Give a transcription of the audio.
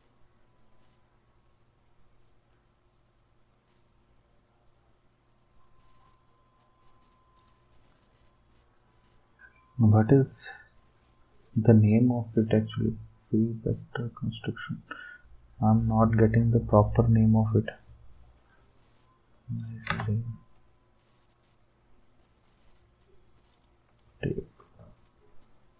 What is the name of it actually? Free vector construction. I'm not getting the proper name of it. Tape.